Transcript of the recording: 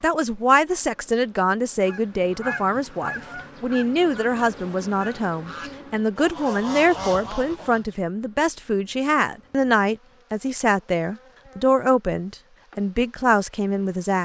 That was why the sexton had gone to say good day to the farmer's wife, when he knew that her husband was not at home, and the good woman therefore put in front of him the best food she had. In the night, as he sat there, the door opened, and Big Klaus came in with his axe.